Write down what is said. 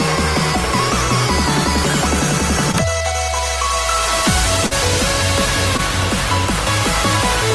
(no speech)